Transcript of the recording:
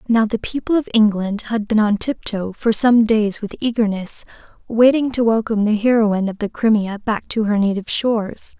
Now the people of England had been on tiptoe for some days with eagerness, waiting to welcome the heroine of the Crimea back to her native shores.